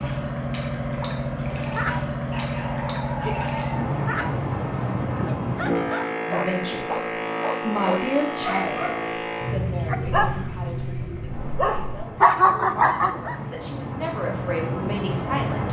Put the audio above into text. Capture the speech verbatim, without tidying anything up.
Adventures. My dear child, said Mary as he patted her soothingly, that she was never afraid of remaining silent